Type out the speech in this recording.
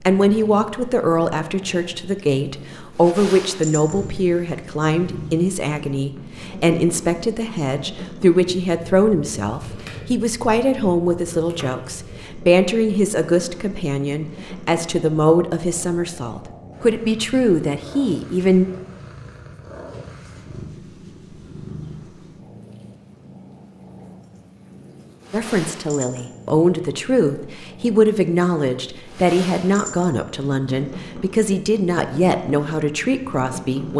And when he walked with the Earl after church to the gate, over which the noble peer had climbed in his agony, and inspected the hedge through which he had thrown himself, he was quite at home with his little jokes, bantering his august companion as to the mode of his somersault. Could it be true that he, even reference to Lily, owned the truth, he would have acknowledged that he had not gone up to London because he did not yet know how to treat Crosbie